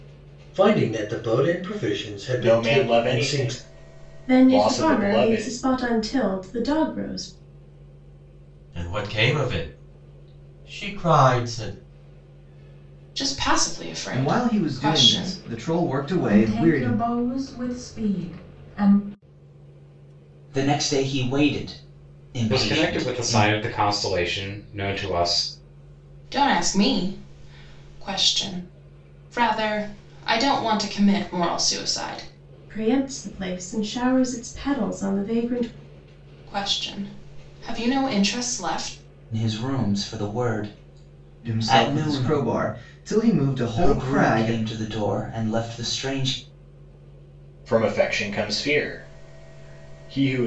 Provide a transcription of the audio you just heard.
Finding that the boat and provisions had been taken and sink. Then if the farmer leaves the spot untilled, the dog rose. And what came of it? She cried, said... Just passively afraid. And while he was doing this, the troll worked away and wearied him. Take your bows with speed, and... The next day he waited. It was connected with the sign of the constellation, known to us. Don't ask me. Question. Rather, I don't want to commit moral suicide. Preempts the place and showers its petals on the vagrant... Question. Have you no interests left? In his rooms for the word. Himself with his crowbar, till he moved a whole crag. Came to the door and left the strange... From affection comes fear. He who